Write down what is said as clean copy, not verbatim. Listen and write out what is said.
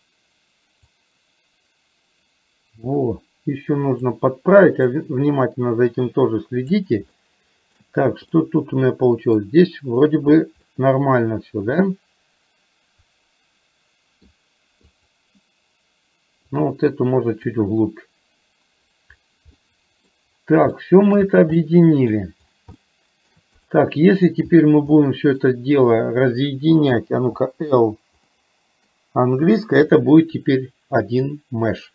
Вот. Еще нужно подправить, а внимательно за этим тоже следите. Так, что тут у меня получилось? Здесь вроде бы нормально все, да? Ну, вот эту можно чуть вглубь. Так, все мы это объединили. Так, если теперь мы будем все это дело разъединять, а ну-ка, L английское, это будет теперь один mesh.